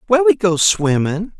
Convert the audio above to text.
when we go swimming,